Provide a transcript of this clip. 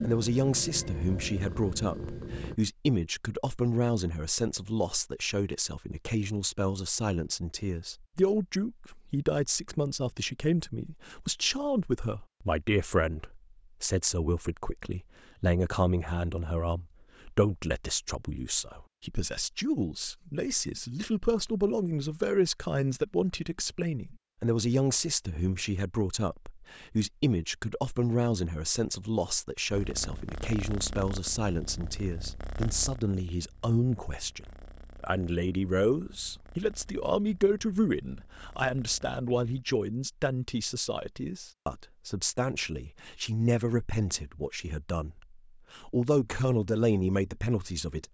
and there was a young sister whom she had brought up, whose image could often rouse in her a sense of loss that showed itself in occasional spells of silence and tears. The old Duke, he died 6 months after she came to me, was charmed with her. "My dear friend," said Sir Wilfrid quickly, laying a calming hand on her arm, "don't let this trouble you so." He possessed jewels, laces, little personal belongings of various kinds that wanted explaining. And there was a young sister whom she had brought up, whose image could often rouse in her a sense of loss that showed itself in occasional spells of silence and tears. Then suddenly his own question. "And Lady Rose?" "He lets the army go to ruin. I understand while he joins Dante societies." But, substantially, she never repented what she had done. Although Colonel Delaney made the penalties of it